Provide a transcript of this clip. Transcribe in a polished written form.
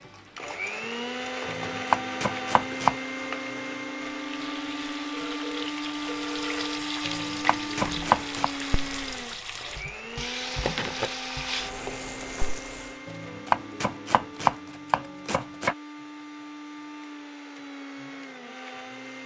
(no speech)